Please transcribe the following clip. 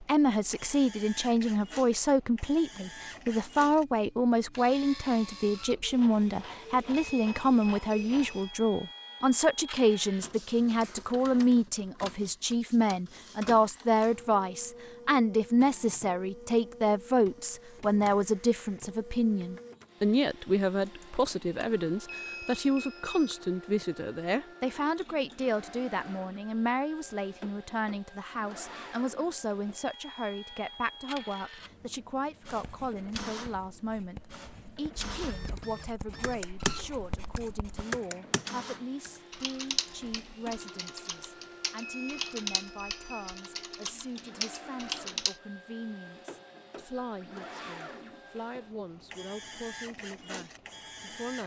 Emma had succeeded in changing her voice so completely that the far-away, almost wailing tones of the Egyptian wonder had little in common with her usual drawl. On such occasions the king had to call a meeting of his chief men and ask their advice, and, if necessary, take their votes when there was a difference of opinion. And yet we have had positive evidence that he was a constant visitor there. They found a great deal to do that morning, and Mary was late in returning to the house, and was also in such a hurry to get back to her work that she quite forgot Colin until the last moment. Each king of whatever grade should, according to law, have at least 3 chief residences, and he lived in them by turns as suited his fancy or convenience. Fly, he exclaimed, fly at once without pausing to look back. Before night